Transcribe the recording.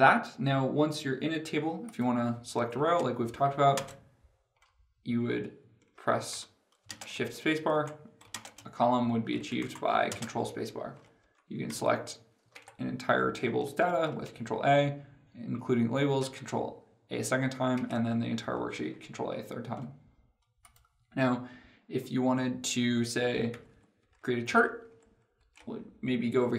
that. Now, once you're in a table, if you want to select a row, like we've talked about, you would press Shift spacebar. A column would be achieved by Control spacebar. You can select an entire table's data with Control A, including labels, Control A a second time, and then the entire worksheet, Control A a third time. Now, if you wanted to, say, create a chart, maybe go over